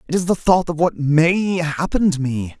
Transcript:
It is the thought of what may happen to me.